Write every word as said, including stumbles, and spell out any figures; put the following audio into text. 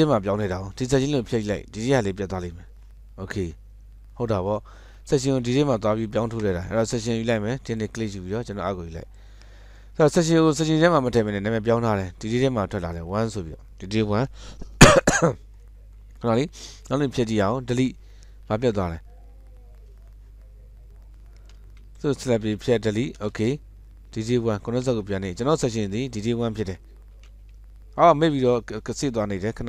mà béo này đâu thì sẽ chỉ là phải lại đi ra lấy béo tao lấy mà ok hậu đó bỏ sẽ chỉ đi mà tao bị béo thu đây là rồi sẽ chỉ lại mà trên này click chụp cho nó ác rồi lại rồi sẽ chỉ sẽ chỉ mà mình thấy mình này béo nào này đi mà thôi là one số biểu đi one rồi nó lên phải đi áo delete và béo tao này so sẽ bị phải delete ok đi one con nó sao cái béo này cho nó sẽ chỉ đi đi one phải đấy à maybe đó cái gì đó này đấy